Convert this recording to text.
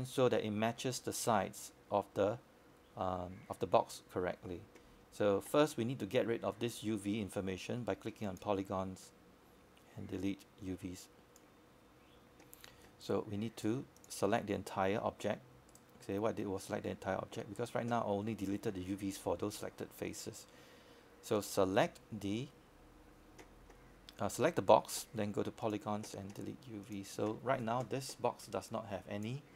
so that it matches the sides of the box correctly. So first we need to get rid of this UV information by clicking on polygons and delete UVs. So we need to select the entire object. Okay, what I did was select the entire object because right now I only deleted the UVs for those selected faces. So select the box, then go to polygons and delete UV. So right now this box does not have any